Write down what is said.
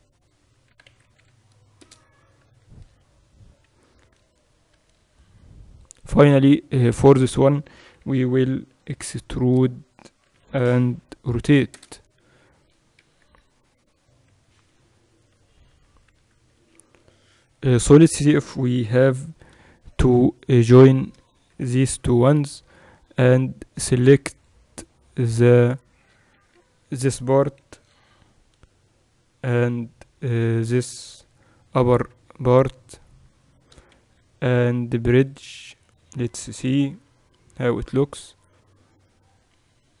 Finally, for this one, we will extrude and rotate. So let's see if we have to join these two ones and select this part and this upper part and the bridge. Let's see how it looks.